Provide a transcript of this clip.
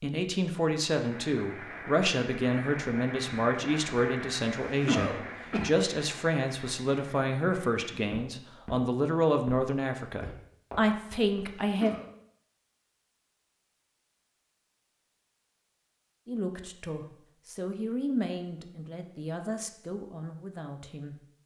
In 1847, too, Russia began her tremendous march eastward into Central Asia, just as France was solidifying her first gains on the littoral of northern Africa. I think I have... He looked tall, so he remained and let the others go on without him.